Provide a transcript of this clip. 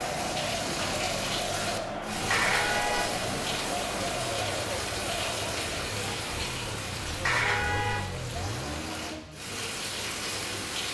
(no speech)